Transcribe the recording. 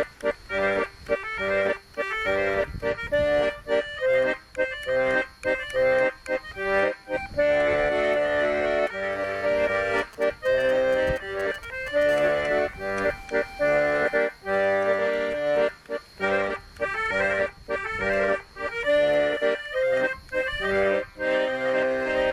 (no speech)